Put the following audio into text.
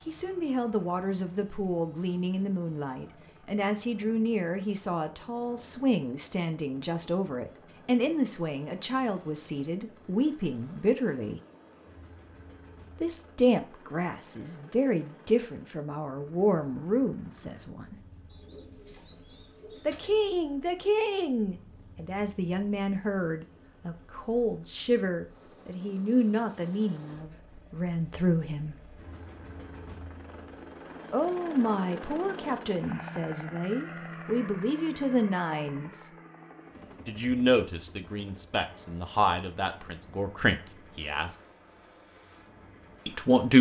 He soon beheld the waters of the pool gleaming in the moonlight, and as he drew near he saw a tall swing standing just over it, and in the swing a child was seated, weeping bitterly. "This damp grass is very different from our warm room," says one. "The king! The king!" And as the young man heard, a cold shiver that he knew not the meaning of ran through him. "Oh, my poor captain," says they, "we believe you to the nines." "Did you notice the green specks in the hide of that Prince Gorkrink?" he asked. "It won't do